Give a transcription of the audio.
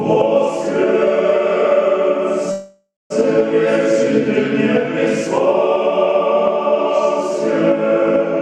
(no speech)